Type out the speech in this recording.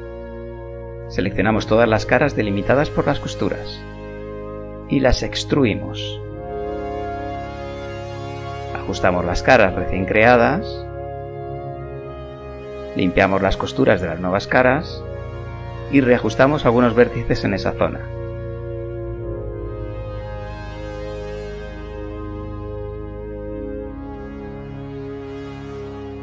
Seleccionamos todas las caras delimitadas por las costuras y las extruimos. Ajustamos las caras recién creadas, limpiamos las costuras de las nuevas caras y reajustamos algunos vértices en esa zona.